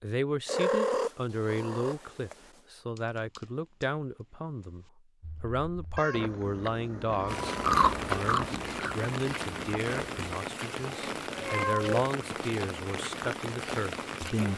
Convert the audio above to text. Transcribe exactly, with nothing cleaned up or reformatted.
They were seated under a low cliff, so that I could look down upon them. Around the party were lying dogs, arms, remnants of deer and ostriches, and their long spears were stuck in the turf. It's been